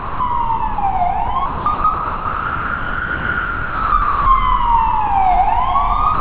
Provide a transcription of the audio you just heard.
(no speech)